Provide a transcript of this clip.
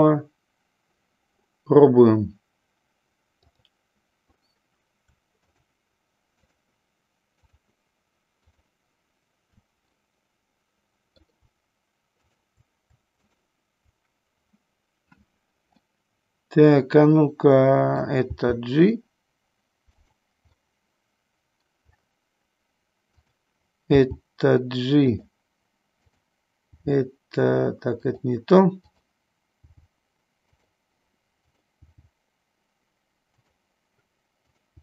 Пробуем. Так, а ну-ка, это G. Это G. Это, так, это не то.